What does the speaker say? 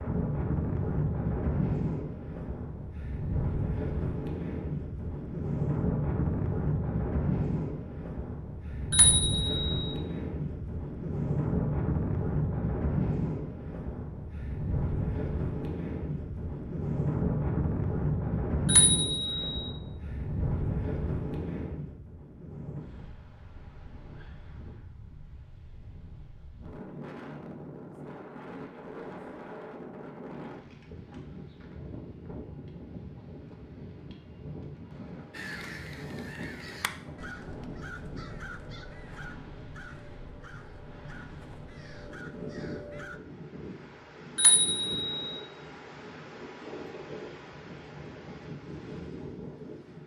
(no speech)